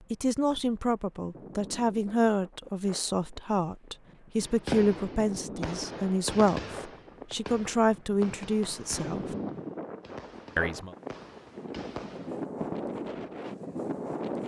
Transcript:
It is not improbable that, having heard of his soft heart, his peculiar propensities, and his wealth, she contrived to introduce herself. Mary's mother.